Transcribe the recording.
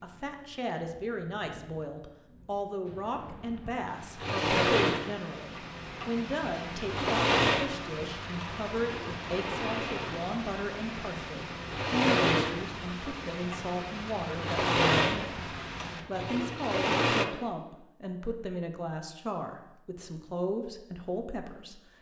A fat shad is very nice boiled, although rock and bass are preferred generally. When done, take it off the fish dish and cover it with egg sauce with drawn butter and parsley, and oysters, and cook them in salt and water that will remain. Let them swell until plump, and put them in a glass jar, with some cloves and whole peppers,